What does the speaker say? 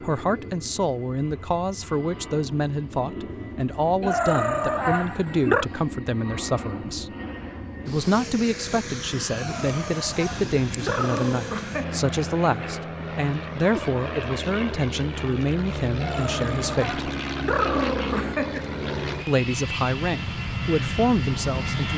Her heart and soul were in the cause for which those men had fought, and all was done that woman could do to comfort them in their sufferings. It was not to be expected, she said, that he could escape the dangers of another night, such as the last, and, therefore, it was her intention to remain with him and share his fate. Ladies of high rank, who had formed themselves into